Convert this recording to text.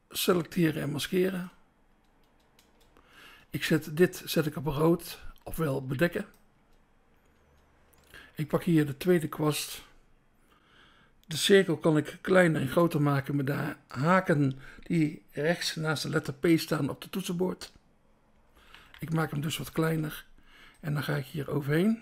selecteren en maskeren. Dit zet ik op rood, ofwel bedekken. Ik pak hier de tweede kwast. De cirkel kan ik kleiner en groter maken met de haken die rechts naast de letter P staan op het toetsenbord. Ik maak hem dus wat kleiner en dan ga ik hier overheen.